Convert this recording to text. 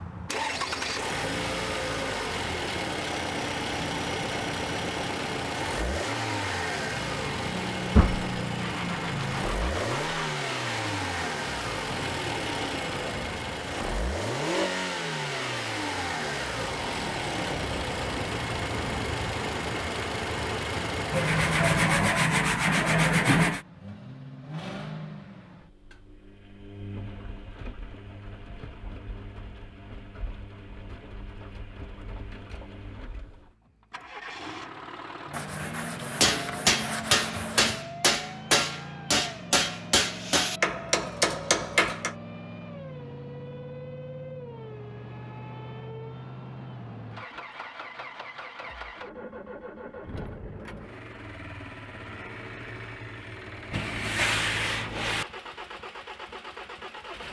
(no speech)